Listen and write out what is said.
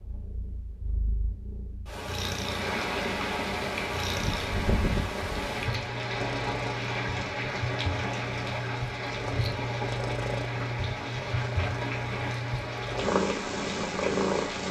(no speech)